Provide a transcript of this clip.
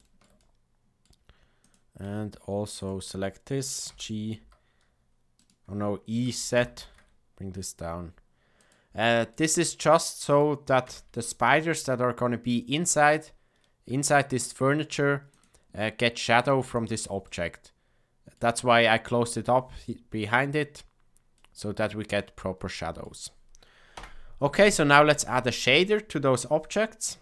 And also select this E set, bring this down. This is just so that the spiders that are going to be inside this furniture get shadow from this object. That's why I closed it up behind it, so that we get proper shadows. Okay, so now let's add a shader to those objects.